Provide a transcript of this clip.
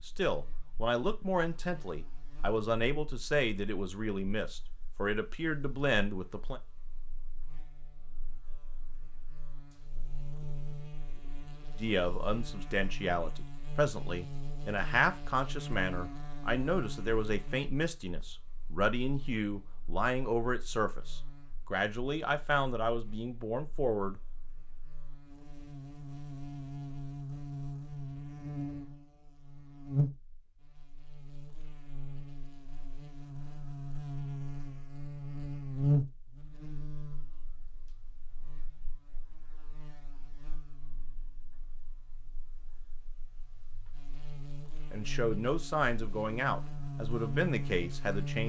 Still, when I looked more intently, I was unable to say that it was really mist, for it appeared to blend with the plain. Idea of unsubstantiality. Presently, in a half-conscious manner, I noticed that there was a faint mistiness, ruddy in hue, lying over its surface. Gradually I found that I was being borne forward and showed no signs of going out, as would have been the case had the change